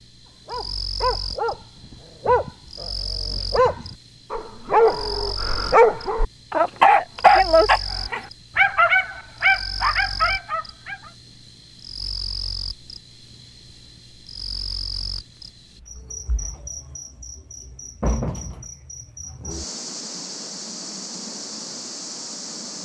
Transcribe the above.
Get loose.